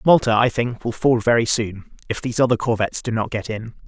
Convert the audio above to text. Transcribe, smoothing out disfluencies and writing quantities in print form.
Malta, I think, will fall very soon, if these other corvettes do not get in.